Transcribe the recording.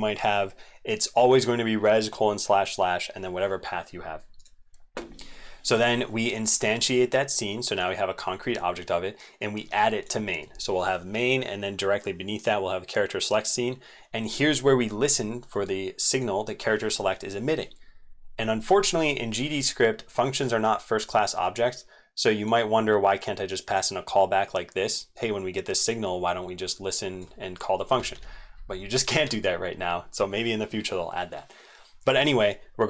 might have, it's always going to be res : / and then whatever path you have. So then we instantiate that scene. So now we have a concrete object of it and we add it to main. So we'll have main, and then directly beneath that, we'll have character select scene. And here's where we listen for the signal that character select is emitting. And unfortunately in GDScript, functions are not first class objects. So you might wonder, why can't I just pass in a callback like this? Hey, when we get this signal, why don't we just listen and call the function? But you just can't do that right now. So maybe in the future they'll add that. But anyway,